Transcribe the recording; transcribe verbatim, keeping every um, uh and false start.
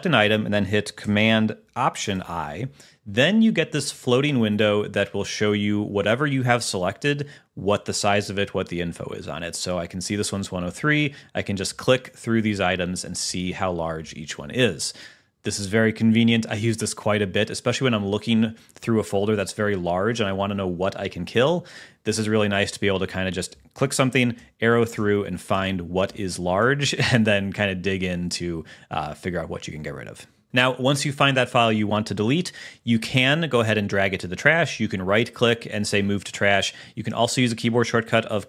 an item and then hit Command Option I, then you get this floating window that will show you whatever you have selected, what the size of it, what the info is on it. So I can see this one's one oh three. I can just click through these items and see how large each one is. This is very convenient. I use this quite a bit, especially when I'm looking through a folder that's very large and I want to know what I can kill. This is really nice to be able to kind of just click something, arrow through, and find what is large, and then kind of dig in to uh, figure out what you can get rid of. Now, once you find that file you want to delete, you can go ahead and drag it to the trash. You can right-click and say move to trash. You can also use a keyboard shortcut of